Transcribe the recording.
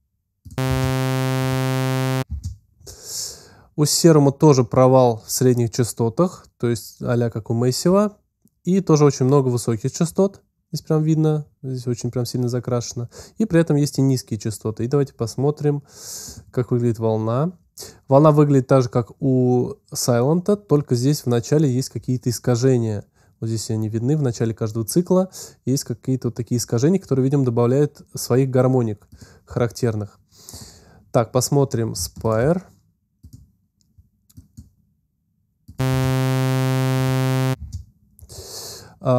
У Serum тоже провал в средних частотах, то есть а-ля как у Massive. И тоже очень много высоких частот. Здесь прям видно, здесь очень прям сильно закрашено. И при этом есть и низкие частоты. И давайте посмотрим, как выглядит волна. Волна выглядит так же, как у Silent, только здесь в начале есть какие-то искажения. Вот здесь они видны, в начале каждого цикла есть какие-то вот такие искажения, которые, видимо, добавляют своих гармоник характерных. Так, посмотрим Spire.